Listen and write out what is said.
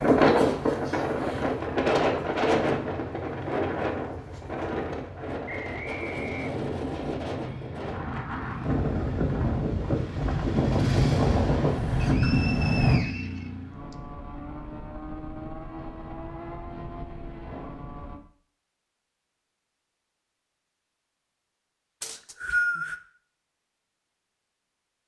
(no speech)